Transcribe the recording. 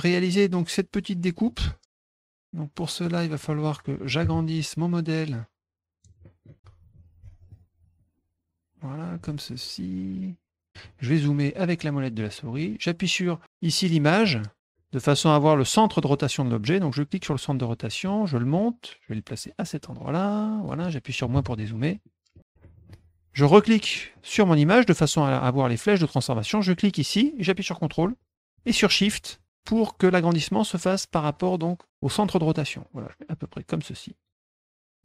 réaliser donc cette petite découpe. Donc pour cela, il va falloir que j'agrandisse mon modèle. Voilà, comme ceci. Je vais zoomer avec la molette de la souris. J'appuie sur ici l'image, de façon à avoir le centre de rotation de l'objet. Donc je clique sur le centre de rotation, je le monte, je vais le placer à cet endroit-là. Voilà, j'appuie sur moins pour dézoomer. Je reclique sur mon image de façon à avoir les flèches de transformation. Je clique ici, j'appuie sur CTRL et sur SHIFT pour que l'agrandissement se fasse par rapport donc au centre de rotation. Voilà, je fais à peu près comme ceci.